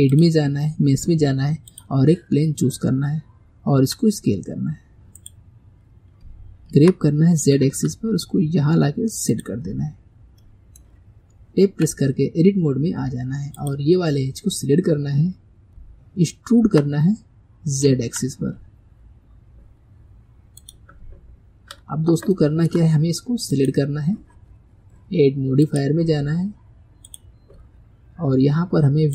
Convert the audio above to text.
Head में जाना है, मेश में जाना है और एक प्लेन चूज करना है और इसको स्केल करना है, ग्रैब करना है Z एक्सिस पर, उसको यहाँ लाके सेट कर देना है। टेप प्रेस करके एडिट मोड में आ जाना है और ये वाले एज को सिलेक्ट करना है, एक्सट्रूड करना है Z एक्सिस पर। अब दोस्तों करना क्या है, हमें इसको सिलेक्ट करना है, एड मॉडिफायर में जाना है और यहाँ पर हमें